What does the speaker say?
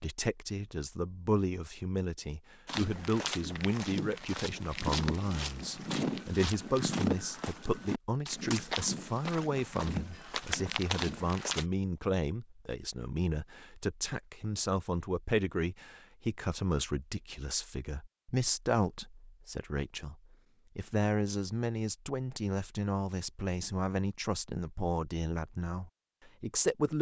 detected as the bully of humility who had built his windy reputation upon lies, and in his boastfulness had put the honest truth as far away from him as if he had advanced the mean claim, there is no meaner, to tack himself onto a pedigree, he cut a most ridiculous figure. "Miss Stoute," said Rachel, "if there is as many as 20 left in all this place who have any trust in the poor dear lad now, except with